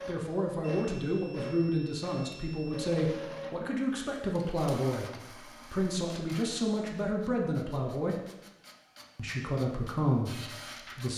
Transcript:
Therefore, if I were to do what was rude and dishonest, people would say, "What could you expect of a plowboy? Prince ought to be just so much better bred than a plowboy." And she caught up her comb to the